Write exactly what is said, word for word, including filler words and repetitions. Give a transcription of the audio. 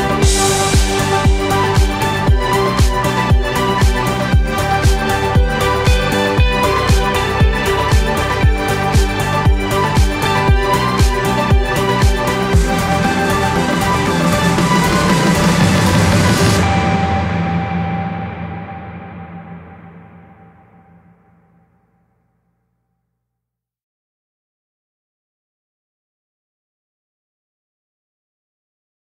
(no speech)